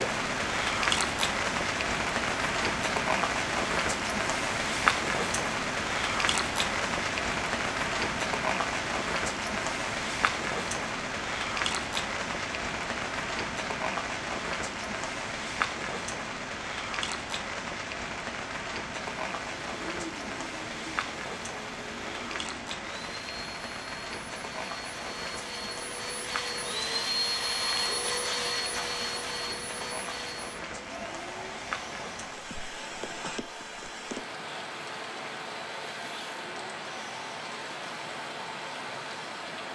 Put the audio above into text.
(no speech)